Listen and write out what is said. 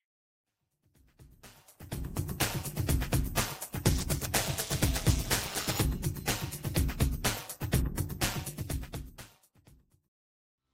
(no speech)